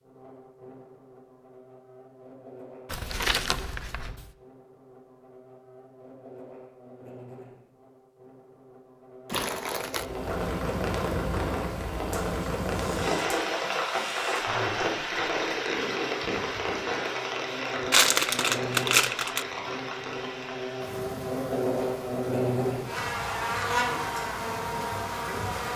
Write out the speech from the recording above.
(no speech)